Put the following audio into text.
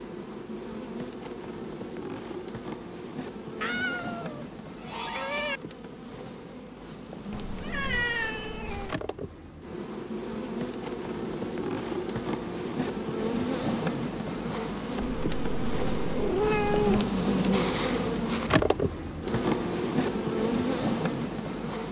(no speech)